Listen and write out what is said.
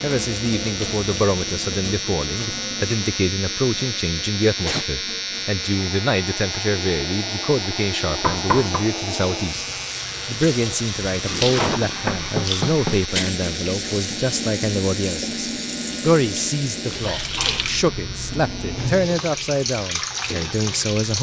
This is the evening before the barometer suddenly falling that indicated an approaching change in the atmosphere, and during the night the temperature varied, the cold became sharper, and the wind veered to the southeast. The brigand seemed to write a bold black hand, and his note paper and envelope was just like anybody else's. Gory seized the cloth, shook it, slapped it, turned it upside down. You're doing so as a